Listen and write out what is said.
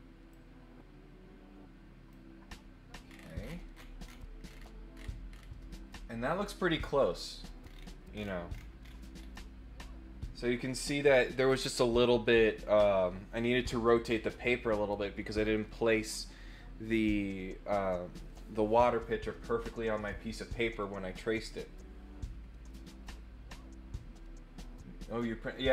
Okay. And that looks pretty close, you know. So you can see that there was just a little bit, I needed to rotate the paper a little bit because I didn't place the water pitcher perfectly on my piece of paper when I traced it. Oh, yeah.